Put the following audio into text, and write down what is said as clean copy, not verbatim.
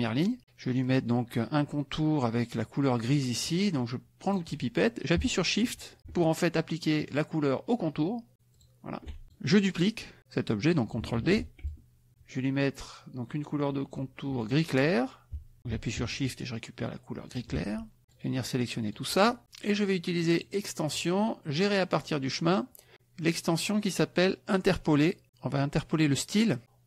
première ligne. Je vais lui mettre donc un contour avec la couleur grise ici. Donc je prends l'outil pipette, j'appuie sur Shift pour en fait appliquer la couleur au contour. Voilà. Je duplique cet objet, donc CTRL D. Je vais lui mettre donc une couleur de contour gris clair. J'appuie sur Shift et je récupère la couleur gris clair. Je vais venir sélectionner tout ça. Et je vais utiliser extension, gérer à partir du chemin, l'extension qui s'appelle interpoler. On va interpoler le style.